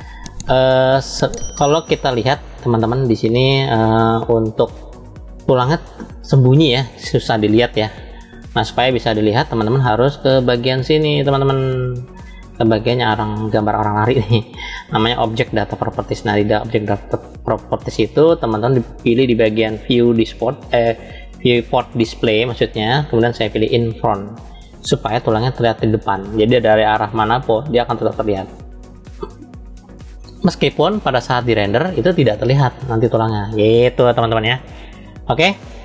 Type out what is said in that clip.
Kalau kita lihat teman-teman di sini untuk tulangnya sembunyi ya, susah dilihat ya. Nah, supaya bisa dilihat teman-teman harus ke bagian sini teman-teman, ke bagiannya gambar orang lari nih, namanya object data properties. Nah, di object data properties itu teman-teman dipilih di bagian viewport display maksudnya, kemudian saya pilih in front supaya tulangnya terlihat di depan, jadi dari arah manapun dia akan tetap terlihat, meskipun pada saat di render itu tidak terlihat nanti tulangnya, gitu teman-teman ya. Oke.